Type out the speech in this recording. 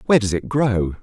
Where does it grow?